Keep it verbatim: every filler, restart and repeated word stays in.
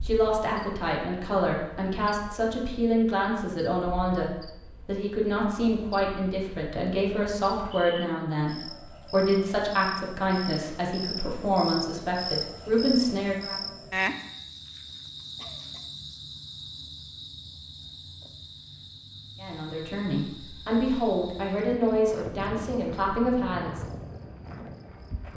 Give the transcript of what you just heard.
She lost appetite and colour, and cast such appealing glances at Onawandah that he could not seem quite indifferent, and gave her a soft word now and then, or did such acts of kindness as he could perform unsuspected. Reuben snared. Again on their journey, and behold, I heard a noise of dancing and clapping of hands.